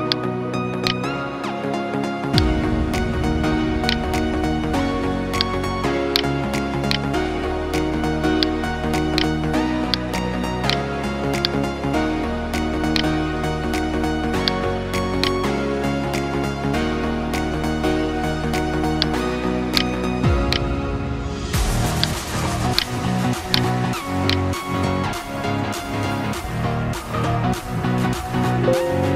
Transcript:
(no speech)